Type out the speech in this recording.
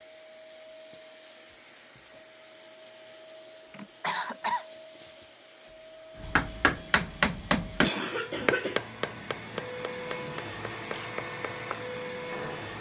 (no speech)